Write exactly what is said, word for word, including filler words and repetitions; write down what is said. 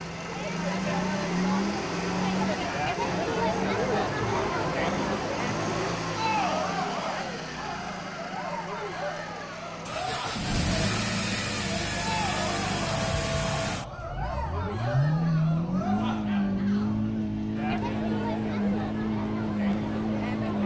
(no speech)